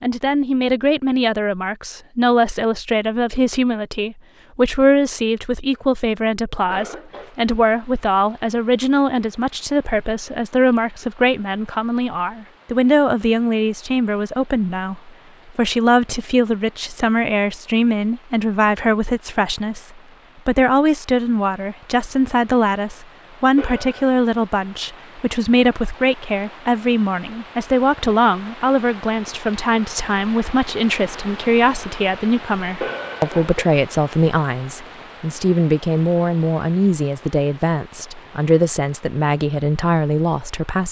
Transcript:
And then he made a great many other remarks, no less illustrative of his humility, which were received with equal favour and applause, and were, withal, as original and as much to the purpose as the remarks of great men commonly are. The window of the young lady's chamber was opened now, for she loved to feel the rich summer air stream in and revive her with its freshness, but there always stood in water, just inside the lattice, one particular little bunch, which was made up with great care every morning. As they walked along, Oliver glanced from time to time with much interest and curiosity at the newcomer. Love will betray itself in the eyes, and Stephen became more and more uneasy as the day advanced, under the sense that Maggie had entirely lost her passive